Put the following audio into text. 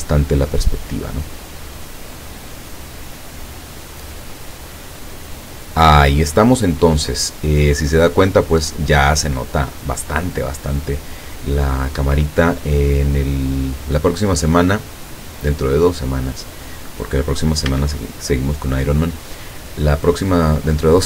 bastante la perspectiva, ¿no? Ahí estamos entonces. Si se da cuenta, pues ya se nota bastante la camarita. La próxima semana, dentro de 2 semanas, porque la próxima semana seguimos con Iron Man. Dentro de 2